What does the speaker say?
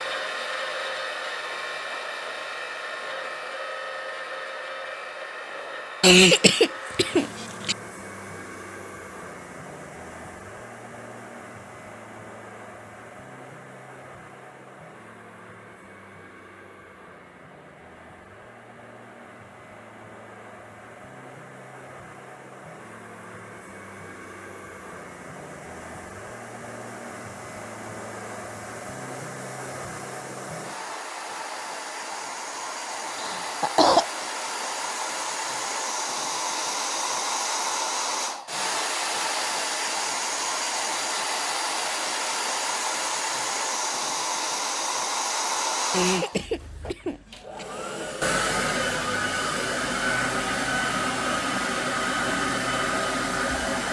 (no speech)